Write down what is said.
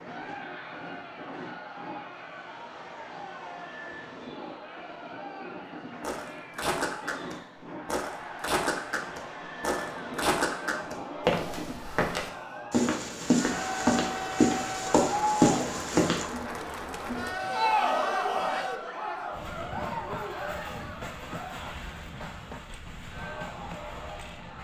(no speech)